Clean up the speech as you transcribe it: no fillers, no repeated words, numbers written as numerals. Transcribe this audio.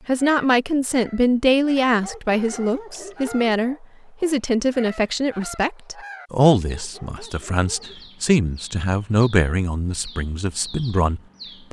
Has not my consent been daily asked by his looks, his manner, his attentive and affectionate respect? All this, Master Franz, seems to have no bearing on the springs of Spinbronn.